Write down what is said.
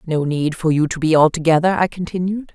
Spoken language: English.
No need for you to be all together, I continued.